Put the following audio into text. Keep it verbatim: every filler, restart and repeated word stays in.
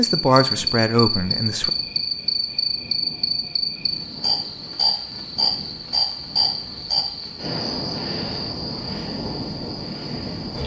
As the bars were spread open and the sw-